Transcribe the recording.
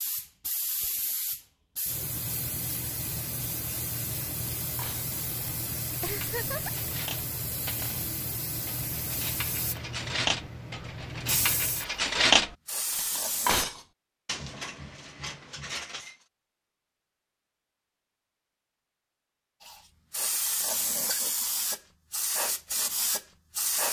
(no speech)